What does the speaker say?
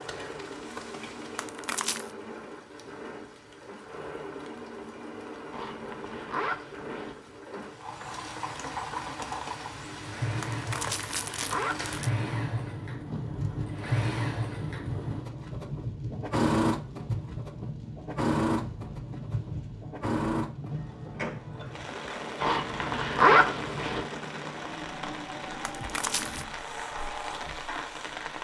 (no speech)